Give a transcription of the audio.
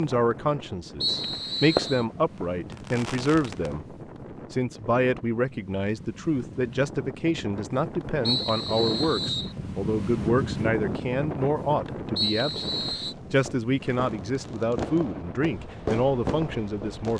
our consciences, makes them upright, and preserves them, since by it we recognize the truth that justification does not depend on our works, although good works neither can nor ought to be absent, just as we cannot exist without food and drink and all the functions of this more